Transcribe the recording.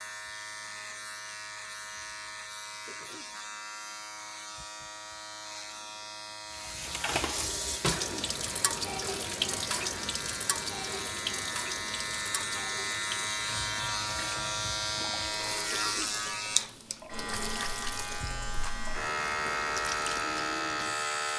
(no speech)